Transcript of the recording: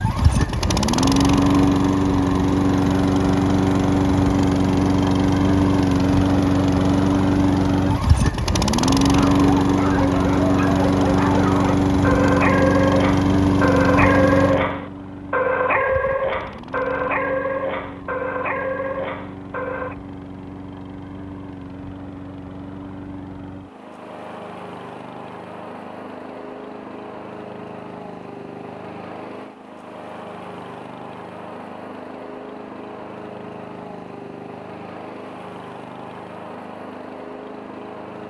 (no speech)